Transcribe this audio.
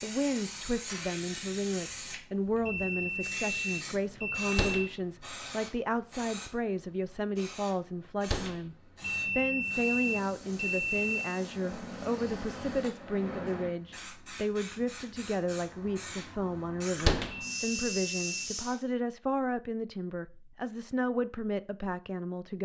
The winds twisted them into ringlets and whirled them in a succession of graceful convolutions like the outside sprays of Yosemite Falls in flood time. Then, sailing out into the thin azure over the precipitous brink of the ridge, they were drifted together like wreaths of foam on a river, then provisioned, deposited as far up in the timber as the snow would permit a pack animal to go.